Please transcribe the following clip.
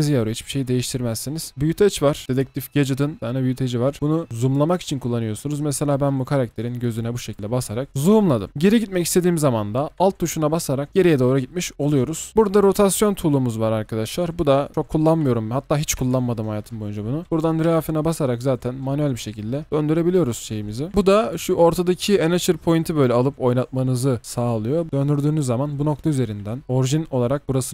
yazıyor. Hiçbir şey değiştirmezsiniz. Büyüteç var. Dedektif Gadget'ın bir tane büyüteci var. Bunu zoomlamak için kullanıyorsunuz. Mesela ben bu karakterin gözüne bu şekilde basarak zoomladım. Geri gitmek istediğim zaman da alt tuşuna basarak geriye doğru gitmiş oluyoruz. Burada rotasyon tool'umuz var arkadaşlar. Bu da çok kullanmıyorum. Hatta hiç kullanmadım hayatım boyunca bunu. Buradan reafine basarak zaten manuel bir şekilde döndürebiliyoruz şeyimizi. Bu da şu ortadaki Enhancer Point'i böyle alıp oynatmanızı sağlıyor. Döndürdüğünüz zaman bu nokta üzerinden orijin olarak burası